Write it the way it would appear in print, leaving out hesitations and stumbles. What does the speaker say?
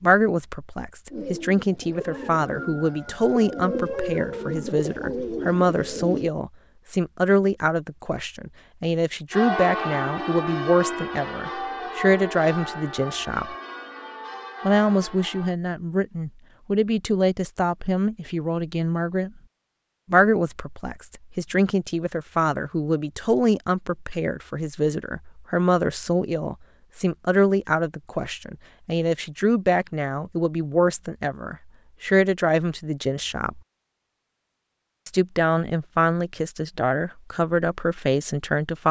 Margaret was perplexed. His drinking tea with her father, who would be totally unprepared for his visitor, her mother so ill, seemed utterly out of the question, and yet if she drew back now, it would be worse than ever, sure to drive him to the gin shop. "But I almost wish you had not written. Would it be too late to stop him if he wrote again, Margaret?" Margaret was perplexed. His drinking tea with her father, who would be totally unprepared for his visitor, her mother so ill, seemed utterly out of the question, and yet if she drew back now, it would be worse than ever, sure to drive him to the gin shop. He stooped down and fondly kissed his daughter, covered up her face, and turned to